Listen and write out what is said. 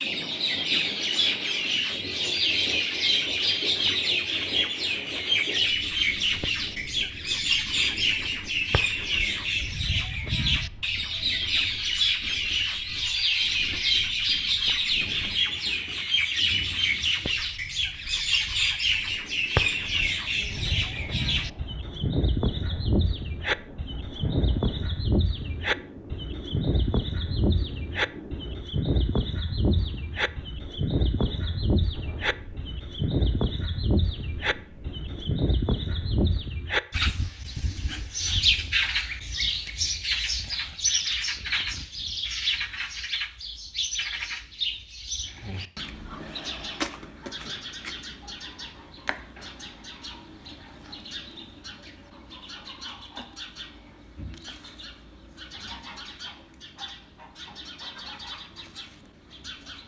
(no speech)